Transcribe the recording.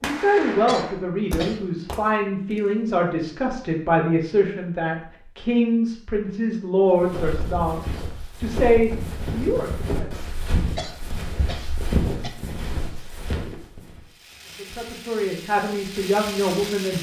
Very well for the reader whose fine feelings are disgusted by the assertion that kings, princes, lords are snobs, to say, you are correct. The Preparatory Academies for Young Noblemen and